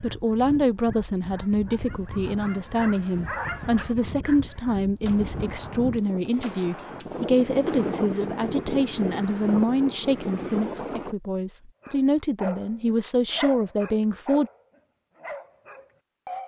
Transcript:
But Orlando Brotherson had no difficulty in understanding him, and for the second time in this extraordinary interview, he gave evidences of agitation and of a mind shaken from its equipoise. He noted them then, he was so sure of their being forged.